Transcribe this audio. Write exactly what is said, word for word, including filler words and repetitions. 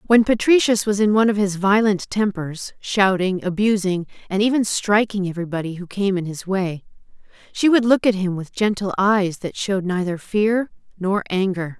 When Patricius was in one of his violent tempers, shouting, abusing, and even striking everybody who came in his way, she would look at him with gentle eyes that showed neither fear nor anger.